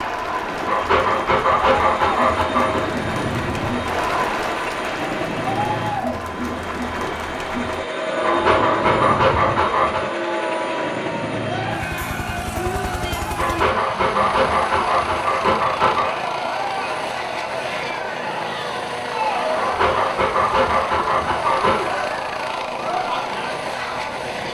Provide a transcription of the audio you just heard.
(no speech)